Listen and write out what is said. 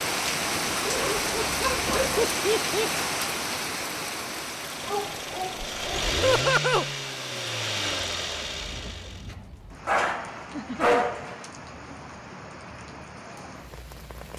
(no speech)